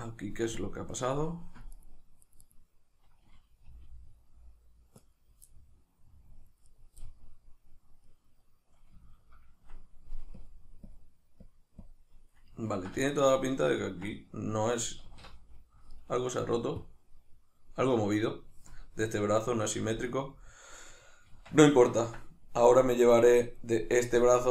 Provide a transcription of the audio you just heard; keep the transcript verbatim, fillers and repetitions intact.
Aquí, ¿qué es lo que ha pasado? Vale, tiene toda la pinta de que aquí no es... Algo se ha roto. Algo movido. De este brazo no es simétrico. No importa. Ahora me llevaré de este brazo